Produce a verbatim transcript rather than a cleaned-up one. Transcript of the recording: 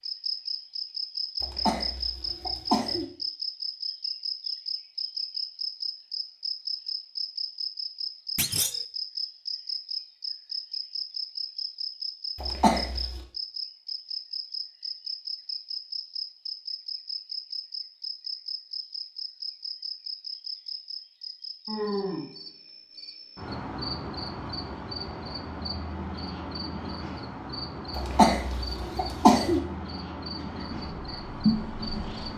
Mm.